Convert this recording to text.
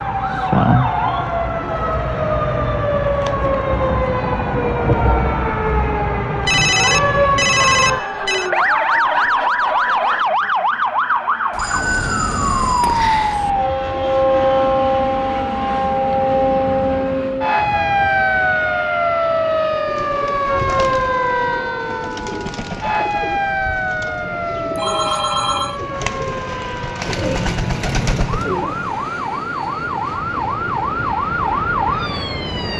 (no speech)